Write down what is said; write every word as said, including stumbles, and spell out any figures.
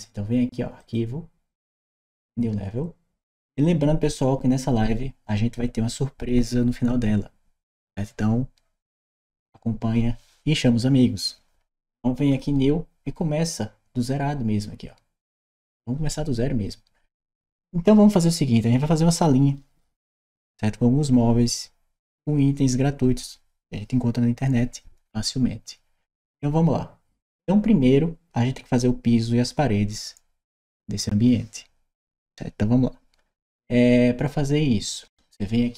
Então vem aqui, ó, arquivo, new level. E lembrando, pessoal, que nessa live a gente vai ter uma surpresa no final dela. Certo? Então, acompanha e chama os amigos. Então vem aqui new e começa do zerado mesmo aqui, ó. Vamos começar do zero mesmo. Então vamos fazer o seguinte, a gente vai fazer uma salinha, certo? Com alguns móveis, com itens gratuitos que a gente encontra na internet facilmente. Então vamos lá. Então primeiro a gente tem que fazer o piso e as paredes desse ambiente, certo? Então vamos lá. É, para fazer isso, você vem aqui